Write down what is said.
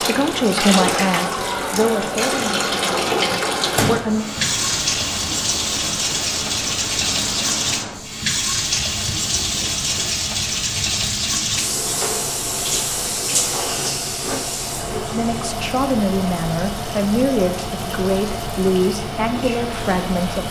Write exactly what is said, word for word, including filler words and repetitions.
The coaches, who might add, though a fair working. In an extraordinary manner, a myriad of great, loose, angular fragments of